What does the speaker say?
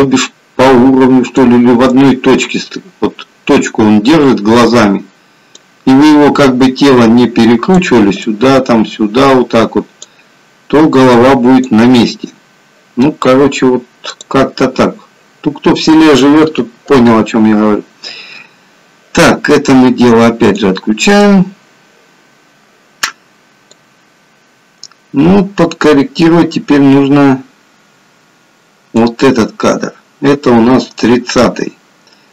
бишь по уровню, что ли, или в одной точке, вот точку он держит глазами, и вы его как бы тело не перекручивали сюда, там, сюда, вот так вот, то голова будет на месте. Ну, короче, вот как-то так. Тут кто в селе живет, тут понял, о чем я говорю. Так, это мы дело опять же отключаем. Ну, подкорректировать теперь нужно вот этот кадр. Это у нас 30-й.